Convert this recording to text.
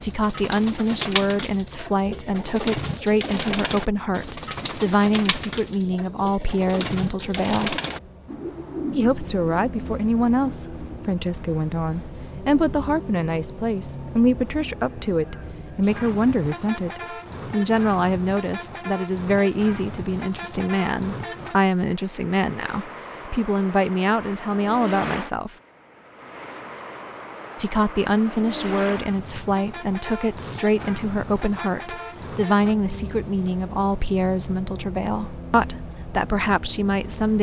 She caught the unfinished word in its flight and took it straight into her open heart, divining the secret meaning of all Pierre's mental travail. "He hopes to arrive before anyone else," Francesca went on, "and put the harp in a nice place, and lead Patricia up to it, and make her wonder who sent it." "In general, I have noticed that it is very easy to be an interesting man. I am an interesting man now. People invite me out and tell me all about myself." She caught the unfinished word in its flight and took it straight into her open heart, divining the secret meaning of all Pierre's mental travail. Thought that perhaps she might someday